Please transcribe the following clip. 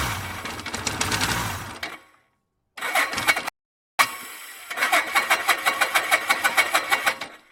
(no speech)